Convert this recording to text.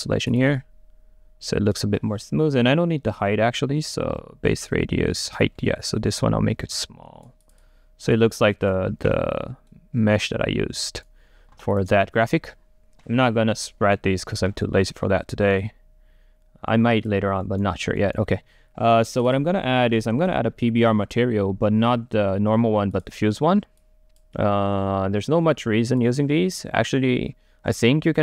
oscillation here. So it looks a bit more smooth, and I don't need the height actually. So base radius, height, yeah. So this one I'll make it small. So it looks like the mesh that I used for that graphic. I'm not gonna spread these because I'm too lazy for that today. I might later on, but not sure yet. Okay. So what I'm gonna add is I'm gonna add a PBR material, but not the normal one, but the fused one. There's no much reason using these. Actually, I think you can